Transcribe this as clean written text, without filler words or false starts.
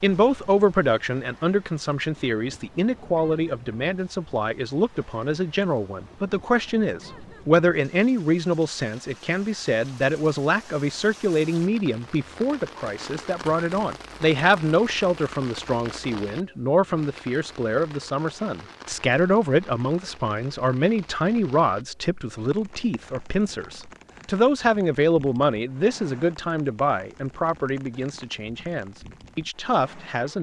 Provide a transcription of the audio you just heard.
In both overproduction and underconsumption theories, the inequality of demand and supply is looked upon as a general one, but the question is whether in any reasonable sense it can be said that it was lack of a circulating medium before the crisis that brought it on. They have no shelter from the strong sea wind, nor from the fierce glare of the summer sun. Scattered over it among the spines are many tiny rods tipped with little teeth or pincers. To those having available money, this is a good time to buy, and property begins to change hands. Each tuft has a